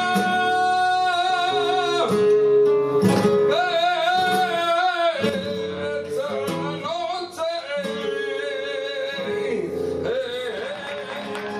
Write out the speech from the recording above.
(no speech)